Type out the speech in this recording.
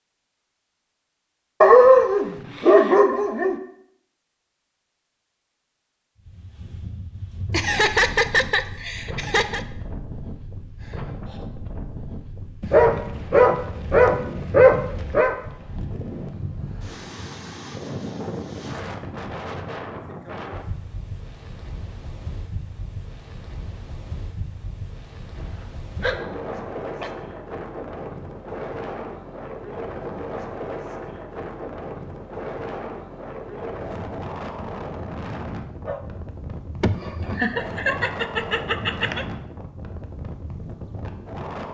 (no speech)